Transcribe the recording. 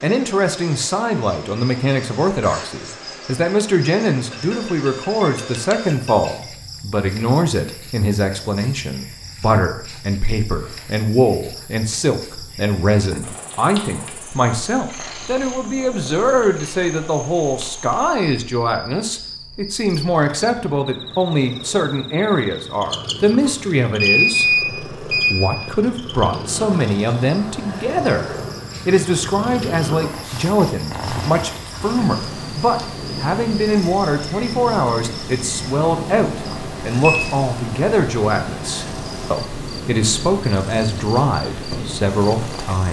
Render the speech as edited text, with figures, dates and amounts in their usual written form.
An interesting sidelight on the mechanics of orthodoxy is that Mr. Jennings dutifully records the second fall, but ignores it in his explanation. Butter and paper and wool and silk and resin. I think, myself, that it would be absurd to say that the whole sky is gelatinous. It seems more acceptable that only certain areas are. The mystery of it is, what could have brought so many of them together? It is described as like gelatin, much firmer, but having been in water 24 hours, it swelled out and looked altogether gelatinous. Oh, it is spoken of as dried several times.